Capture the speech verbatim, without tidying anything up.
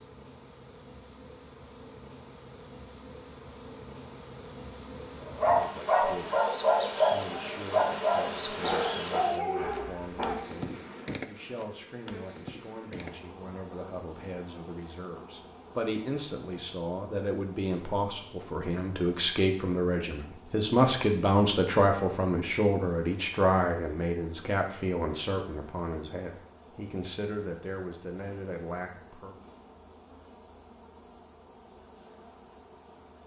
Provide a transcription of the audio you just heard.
It made it shield the top space and make it a little stronger occasion. Michelle, screaming like a storm banshee, went over the huddled heads of the reserves. But he instantly saw that it would be impossible for him to escape from the regiment. His musket bounced a trifle from his shoulder at each stride and made his cap feel uncertain upon his head. He considered that there was denoted a lack of purpose.